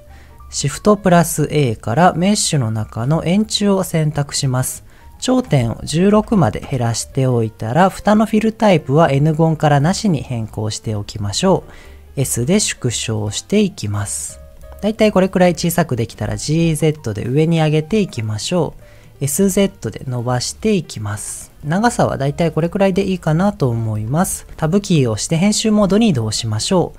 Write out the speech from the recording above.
シフトプラス A からメッシュの中の円柱を選択します。頂点を16まで減らしておいたら、蓋のフィルタイプは N ゴンからなしに変更しておきましょう。S で縮小していきます。だいたいこれくらい小さくできたら GZ で上に上げていきましょう。SZ で伸ばしていきます。長さはだいたいこれくらいでいいかなと思います。タブキーを押して編集モードに移動しましょう。